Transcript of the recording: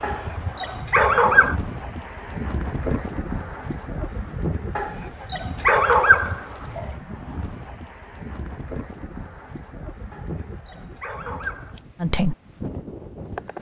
Hunting.